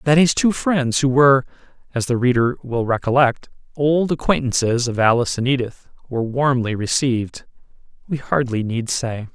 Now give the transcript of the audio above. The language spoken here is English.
that his two friends, who were, as the reader will recollect, old acquaintances of Alice and Edith, were warmly received, we hardly need say.